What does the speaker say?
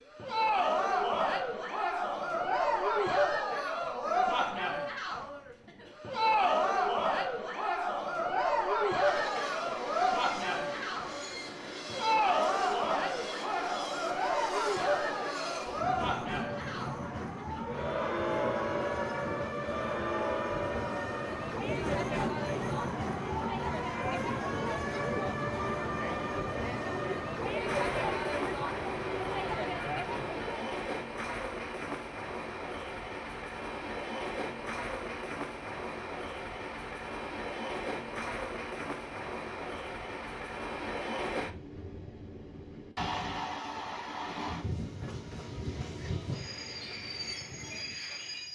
(no speech)